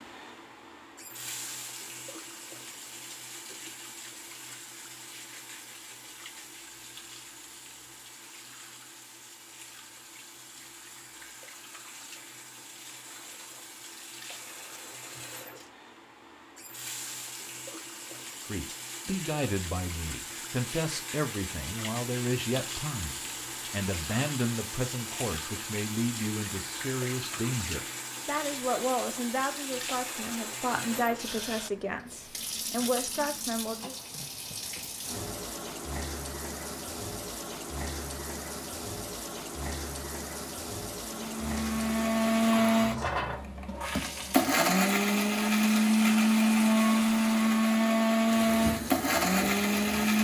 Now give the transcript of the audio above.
Be guided by me. Confess everything while there is yet time, and abandon the present course which may lead you into serious danger. That is what Wallace and thousands of Scotsmen have fought and died to protest against, and what Scotsmen will do.